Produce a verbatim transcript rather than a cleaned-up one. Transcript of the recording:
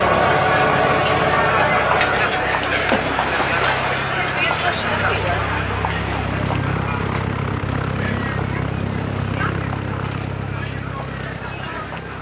(no speech)